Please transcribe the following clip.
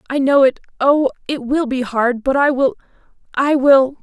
I know it. Oh, it will be hard, but I will.